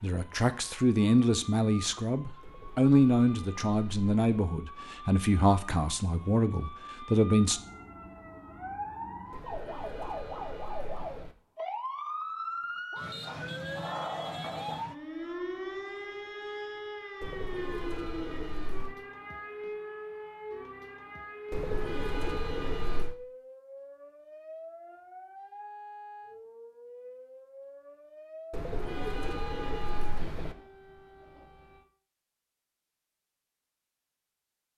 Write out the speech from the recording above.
There are tracks through the endless mallee scrub, only known to the tribes in the neighbourhood, and a few half-castes like Warrigal that have been